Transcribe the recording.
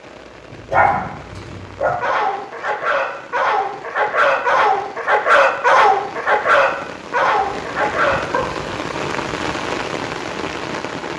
(no speech)